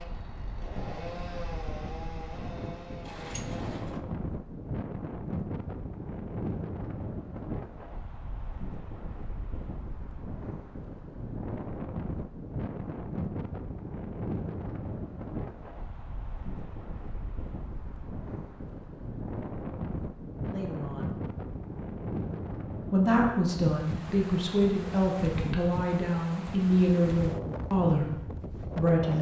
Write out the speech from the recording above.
Later on, when that was done, they persuaded Elphick to lie down in the inner room parlor, where at an